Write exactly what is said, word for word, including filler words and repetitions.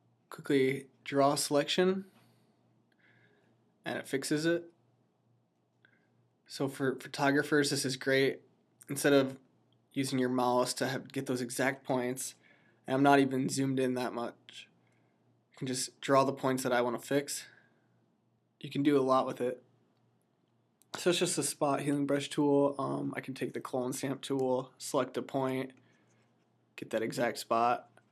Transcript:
quickly draw selection, and it fixes it. So for photographers, this is great. Instead of using your mouse to have, get those exact points, and I'm not even zoomed in that much, you can just draw the points that I want to fix. You can do a lot with it. So it's just a spot healing brush tool. Um, I can take the clone stamp tool, select a point, get that exact spot.